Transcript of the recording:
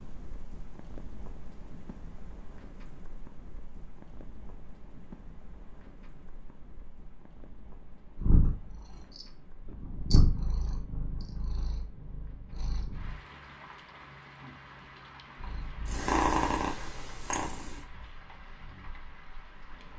(no speech)